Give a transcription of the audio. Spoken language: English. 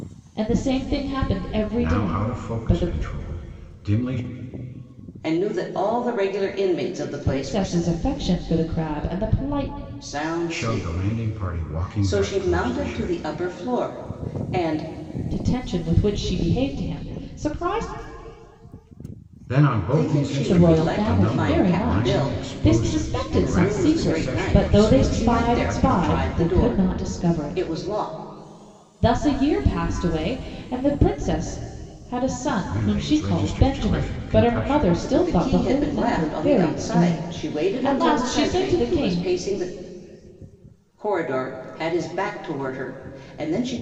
And the same thing happened every day. Now out of focus control, dimly... and knew that all the regular inmates of the place were... Seth's affection for the crab and the polite... sound showed the landing party walking... So she mounted to the upper floor, and... the tension with which she behaved to him surprised... Then on both these the royal family very much. They suspected some secret, but though they spied, they could not discover it. It was locked. Thus a year passed away, and the princess had a son whom she called Benjamin, but her mother still thought the whole matter very strange. At last she said to the king, pacing the corridor, had his back toward her, and then she